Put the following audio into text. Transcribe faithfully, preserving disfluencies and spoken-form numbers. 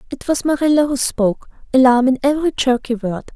It was Marilla who spoke, alarm in every jerky word.